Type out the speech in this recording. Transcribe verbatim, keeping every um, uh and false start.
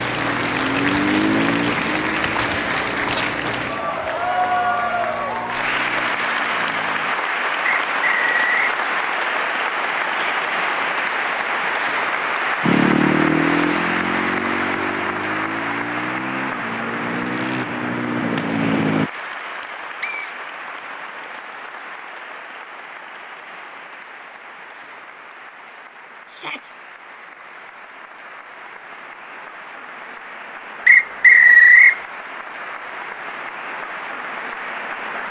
Shit!